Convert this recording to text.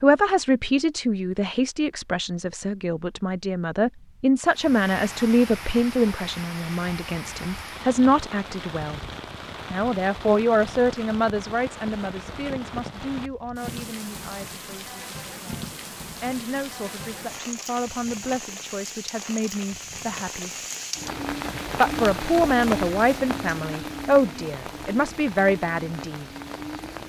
Whoever has repeated to you the hasty expressions of Sir Gilbert, my dear mother, in such a manner as to leave a painful impression on your mind against him, has not acted well. Now, therefore, you are asserting a mother's rights, and a mother's feelings must do you honour even in the eyes of those who love. And no sort of reflections fall upon the blessed choice which has made me the happiest. But for a poor man with a wife and family, oh dear, it must be very bad indeed.